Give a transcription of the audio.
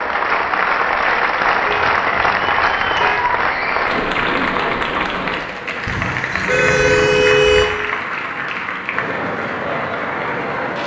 (no speech)